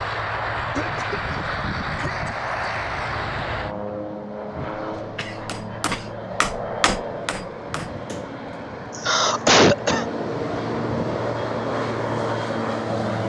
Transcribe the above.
(no speech)